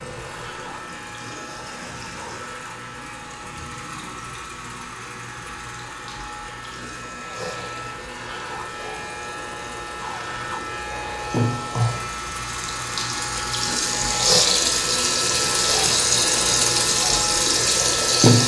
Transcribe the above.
(no speech)